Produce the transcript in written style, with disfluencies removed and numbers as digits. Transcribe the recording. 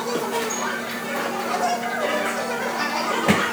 (no speech)